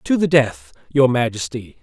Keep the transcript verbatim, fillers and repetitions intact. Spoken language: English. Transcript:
To the death, your Majesty.